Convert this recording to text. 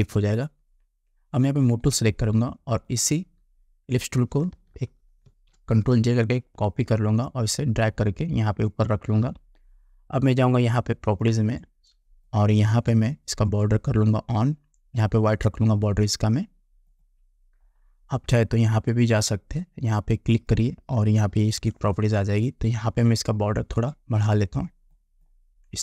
Shift हो जाएगा। अब मैं यहाँ पे मोड टूल सेलेक्ट करूँगा और इसी इलिप्स टूल को एक Ctrl J करके कॉपी कर लूँगा और इसे ड्रैग करके यहाँ पे ऊपर रख लूँगा। अब मैं जाऊँगा यहाँ पे प्रॉपर्टीज़ में और यहाँ पे मैं इसका बॉर्डर कर लूँगा ऑन, यहाँ पे वाइट रख लूँगा बॉर्डर इसका मैं। आप चाहे तो यहाँ पे भी जा सकते हैं, यहाँ पे क्लिक करिए और यहाँ पे इसकी प्रॉपर्टीज़ आ जाएगी। तो यहाँ पे मैं इसका बॉर्डर थोड़ा बढ़ा लेता हूँ,